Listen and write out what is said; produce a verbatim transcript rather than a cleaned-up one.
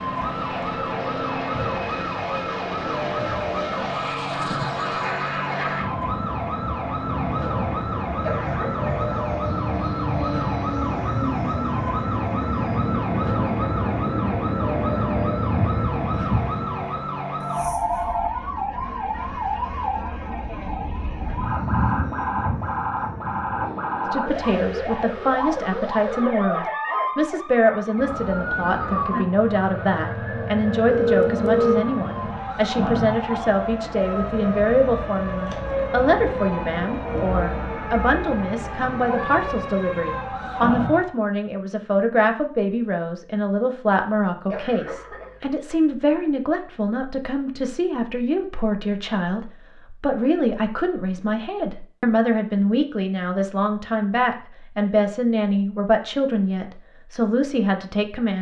Potatoes with the finest appetites in the world. Missus Barrett was enlisted in the plot, there could be no doubt of that, and enjoyed the joke as much as anyone, as she presented herself each day with the invariable formula, "A letter for you, ma'am," or "A bundle, miss, come by the parcels delivery." On the fourth morning it was a photograph of baby Rose in a little flat morocco case. "And it seemed very neglectful not to come to see after you, poor dear child, but really I couldn't raise my head." Her mother had been weakly now this long time back, and Bess and Nanny were but children yet, so Lucy had to take command.